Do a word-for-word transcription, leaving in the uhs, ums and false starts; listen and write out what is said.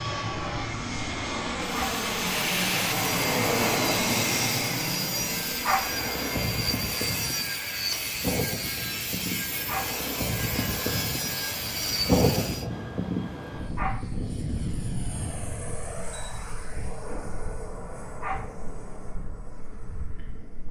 (no speech)